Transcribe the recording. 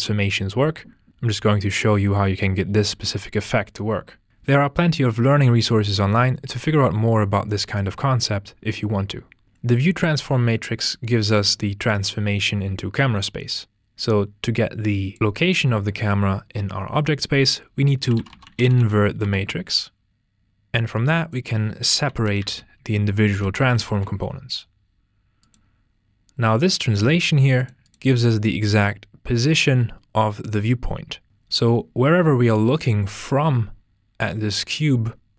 summations work. I'm just going to show you how you can get this specific effect to work. There are plenty of learning resources online to figure out more about this kind of concept if you want to. The view transform matrix gives us the transformation into camera space. So to get the location of the camera in our object space, we need to invert the matrix. And from that, we can separate the individual transform components. Now this translation here gives us the exact position of the viewpoint. So wherever we are looking from at this cube,